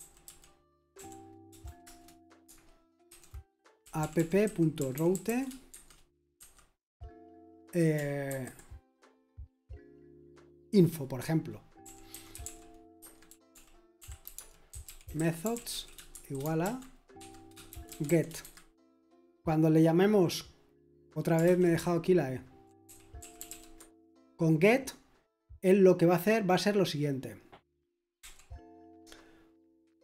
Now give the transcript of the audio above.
app.route info, por ejemplo. Methods igual a get. Cuando le llamemos, otra vez me he dejado aquí la E. Con get, él lo que va a hacer va a ser lo siguiente.